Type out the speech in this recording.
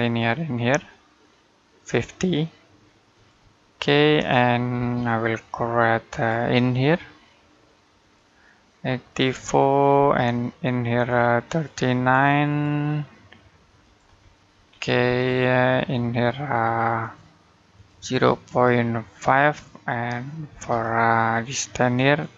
in here 50. Okay, and I will create in here 84 and in here 39. Okay, in here 0.5 and for this 10 here